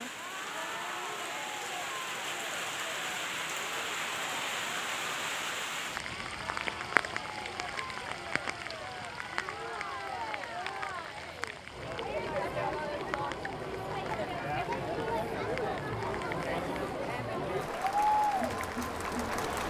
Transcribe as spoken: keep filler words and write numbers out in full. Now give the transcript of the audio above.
(no speech)